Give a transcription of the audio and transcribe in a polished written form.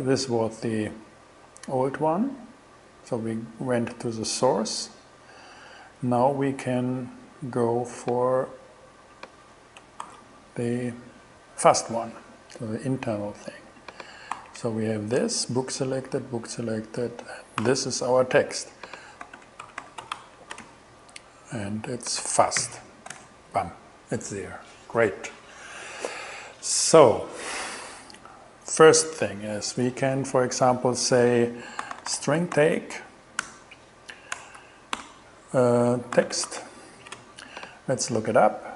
This was the old one, so we went to the source. Now we can go for the fast one, so the internal thing. So we have this, book selected, this is our text. And it's fast. Bam, it's there. Great. So, first thing is we can, for example, say string take text. Let's look it up.